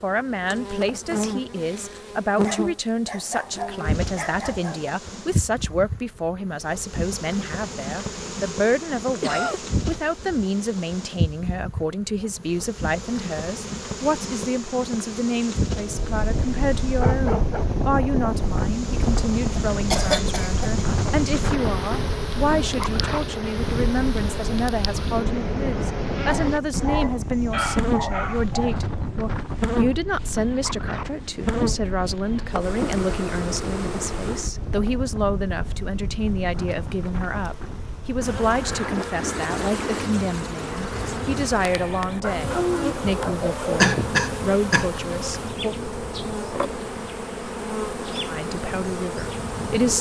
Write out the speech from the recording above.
For a man placed as he is, about to return to such a climate as that of India, with such work before him as I suppose men have there, the burden of a wife, without the means of maintaining her according to his views of life and hers. What is the importance of the name of the place, Clara, compared to your own? Are you not mine? He continued, throwing his arms round her. And if you are, why should you torture me with the remembrance that another has called you his, that another's name has been your signature, your date, You did not send Mr. Cartwright to her, said Rosalind, colouring and looking earnestly into his face, though he was loath enough to entertain the idea of giving her up. He was obliged to confess that, like the condemned man, he desired a long day. Ne pouvait faire, road tortuous, to Powder River. It is